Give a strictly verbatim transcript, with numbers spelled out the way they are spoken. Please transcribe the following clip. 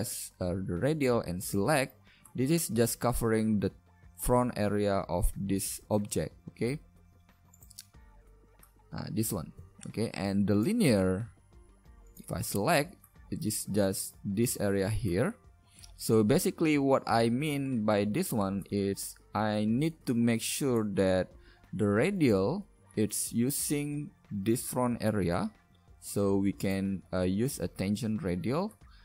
press uh, the radial and select, this is just covering the front area of this object. Okay, uh, this one. Okay, and the linear, if I select, it is just this area here. So basically what I mean by this one is I need to make sure that the radial, it's using this front area, so we can uh, use a tangent radial,